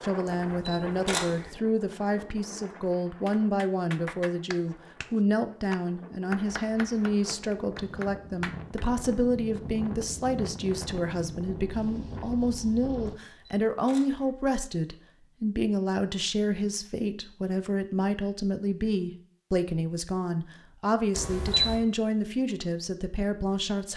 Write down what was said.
Chauvelin, without another word, threw the 5 pieces of gold one by one before the Jew, who knelt down and on his hands and knees struggled to collect them. The possibility of being the slightest use to her husband had become almost nil, and her only hope rested in being allowed to share his fate, whatever it might ultimately be. Blakeney was gone, obviously to try and join the fugitives at the Père Blanchard's